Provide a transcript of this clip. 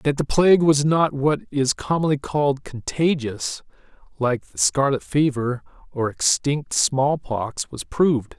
that the plague was not what is commonly called contagious, like the scarlet fever or extinct smallpox, was proved.